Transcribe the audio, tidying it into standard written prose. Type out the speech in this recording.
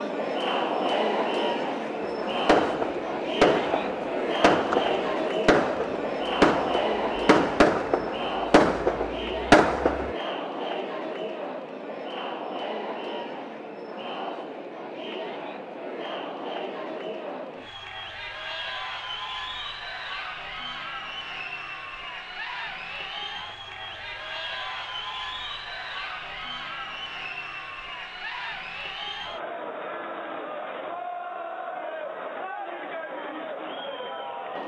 (no speech)